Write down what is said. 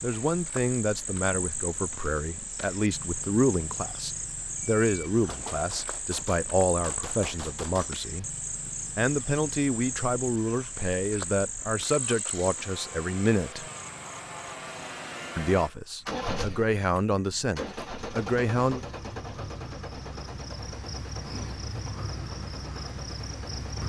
There's one thing that's the matter with Gopher Prairie, at least with the ruling class. There is a ruling class, despite all our professions of democracy. And the penalty we tribal rulers pay is that our subjects watch us every minute. The office. A greyhound on the scent. A greyhound